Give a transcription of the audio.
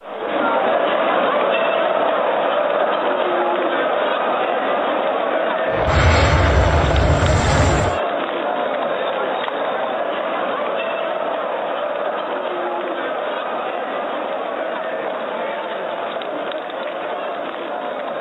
(no speech)